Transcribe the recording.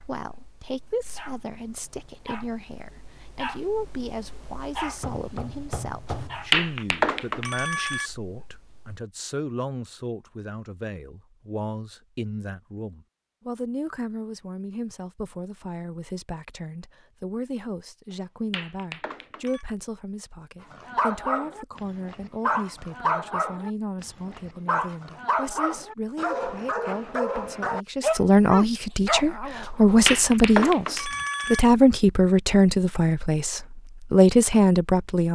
Well, take this feather and stick it in your hair, and you will be as wise as Solomon himself. She knew that the man she sought, and had so long sought without avail, was in that room. While the newcomer was warming himself before the fire with his back turned, the worthy host, Jacqueline Labarre, drew a pencil from his pocket, then tore off the corner of an old newspaper which was lying on a small table near the window. Was this really the quiet girl who had been so anxious to learn all he could teach her, or was it somebody else? The tavern keeper returned to the fireplace, laid his hand abruptly